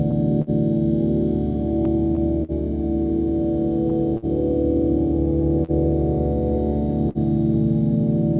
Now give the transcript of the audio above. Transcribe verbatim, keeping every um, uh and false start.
(no speech)